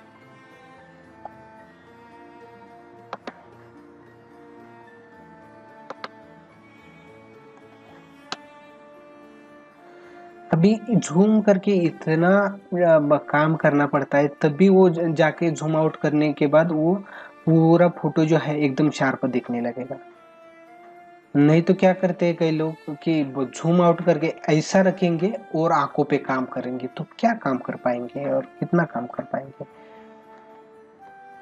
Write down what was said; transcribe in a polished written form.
अभी ज़ूम करके इतना काम करना पड़ता है, तभी वो जाके ज़ूम आउट करने के बाद वो पूरा फ़ोटो जो है एकदम शार्प दिखने लगेगा। नहीं तो क्या करते हैं कई लोग कि ज़ूम आउट करके ऐसा रखेंगे और आंखों पे काम करेंगे, तो क्या काम कर पाएंगे और कितना काम कर पाएंगे।